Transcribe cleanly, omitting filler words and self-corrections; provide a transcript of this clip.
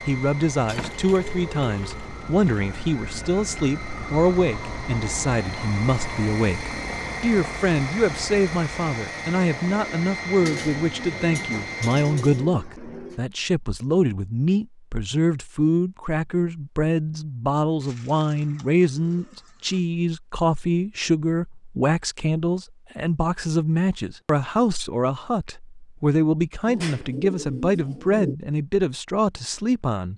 He rubbed his eyes 2 or 3 times, wondering if he were still asleep or awake, and decided he must be awake. "Dear friend, you have saved my father, and I have not enough words with which to thank you." My own good luck. That ship was loaded with meat, preserved food, crackers, breads, bottles of wine, raisins, cheese, coffee, sugar, wax candles, and boxes of matches, or a house or a hut, where they will be kind enough to give us a bite of bread and a bit of straw to sleep on.